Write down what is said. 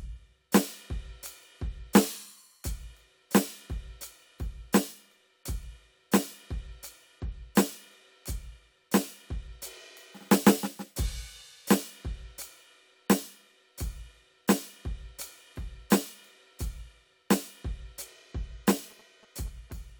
(no speech)